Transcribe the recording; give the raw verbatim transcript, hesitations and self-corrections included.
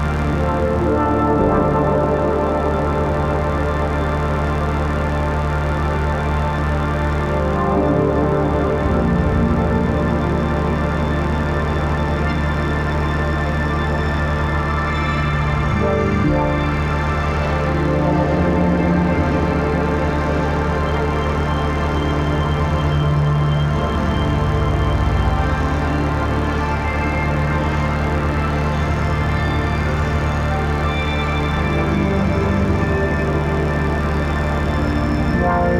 Wow.